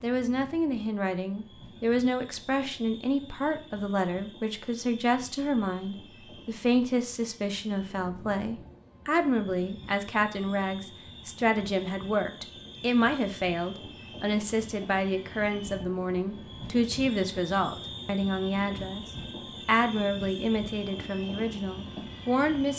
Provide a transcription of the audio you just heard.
There was nothing in the handwriting, there was no expression in any part of the letter which could suggest to her mind the faintest suspicion of foul play. Admirably as Captain Wragge's stratagem had worked, it might have failed, unassisted by the occurrence of the morning, to achieve this result. Writing on the address, admirably imitated from the original, warned Mrs.